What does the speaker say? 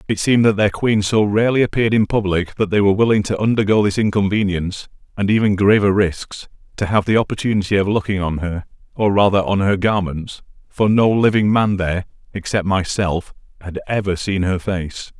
It seemed that their queen so rarely appeared in public that they were willing to undergo this inconvenience, and even graver risks, to have the opportunity of looking on her, or rather on her garments, for no living man there, except myself, had ever seen her face.